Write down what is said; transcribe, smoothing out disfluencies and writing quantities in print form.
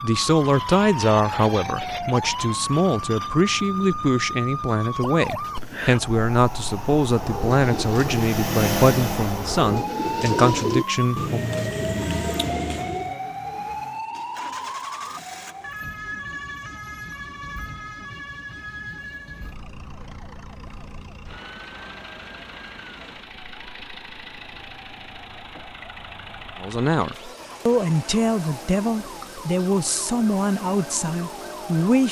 The solar tides are, however, much too small to appreciably push any planet away. Hence we are not to suppose that the planets originated by budding from the Sun, in contradiction of an hour. Go and tell the devil there was someone outside who wished